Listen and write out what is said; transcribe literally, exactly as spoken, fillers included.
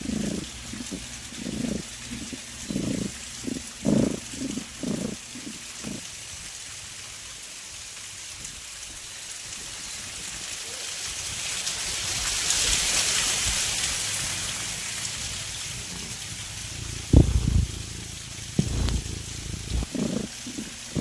(no speech)